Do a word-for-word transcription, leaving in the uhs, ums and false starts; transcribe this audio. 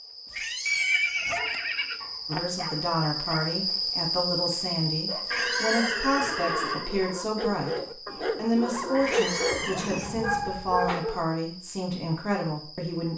Of the Donner Party at the Little Sandy, when its prospects appeared so bright, and the misfortunes which had since befallen the party seemed incredible. He would